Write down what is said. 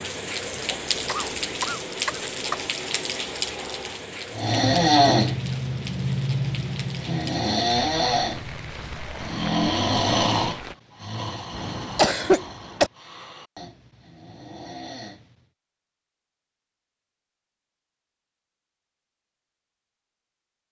(no speech)